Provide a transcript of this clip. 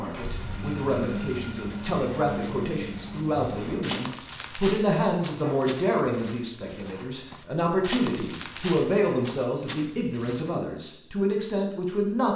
market, with the ramifications of telegraphic quotations throughout the Union, put in the hands of the more daring of these speculators an opportunity to avail themselves of the ignorance of others to an extent which would not